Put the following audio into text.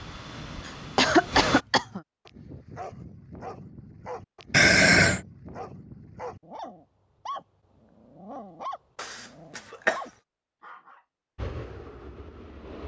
(no speech)